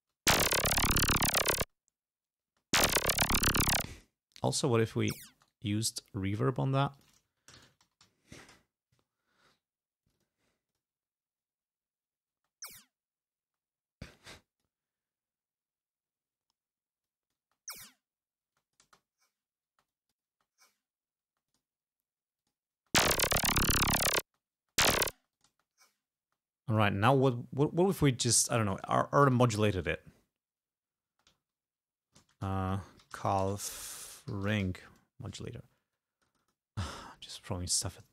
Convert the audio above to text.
Also, what if we used reverb on that? All right, now what if we just, I don't know, modulated it? Calf ring modulator. Just throwing stuff